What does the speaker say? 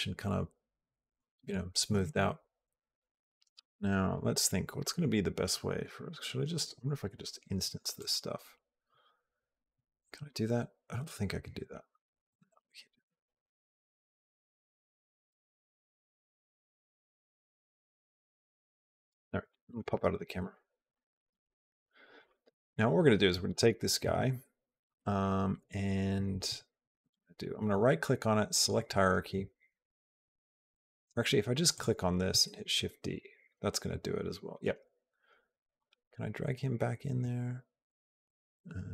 and kind of, you know, smoothed out. Now let's think, what's going to be the best way for us? Should I just, I wonder if I could just instance this stuff. Can I do that? I don't think I could do that. All right, I'll pop out of the camera. Now what we're going to do is we're going to take this guy and I'm going to right click on it, select hierarchy. Actually, if I just click on this and hit Shift D, that's going to do it as well. Yep. Can I drag him back in there?